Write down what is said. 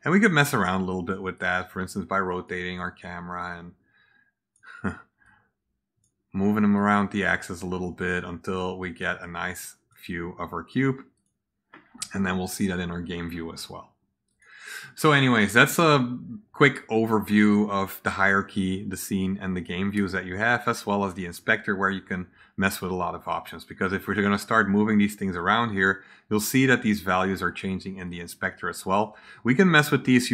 And we could mess around a little bit with that, for instance, by rotating our camera and moving them around the axis a little bit until we get a nice view of our cube. And then we'll see that in our game view as well. So anyways, that's a quick overview of the hierarchy, the scene, and the game views that you have, as well as the inspector, where you can mess with a lot of options. Because if we're going to start moving these things around here, you'll see that these values are changing in the inspector as well. We can mess with these